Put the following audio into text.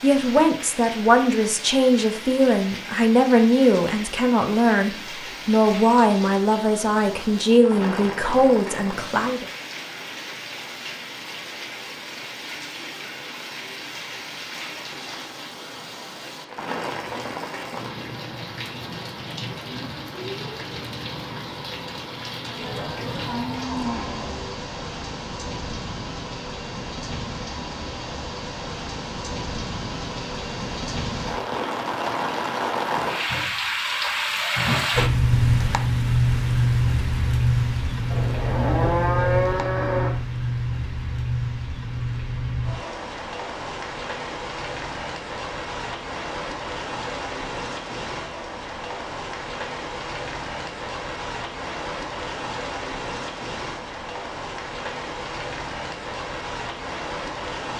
Yet whence that wondrous change of feeling I never knew and cannot learn, nor why my lover's eye congealing grew cold and clouded.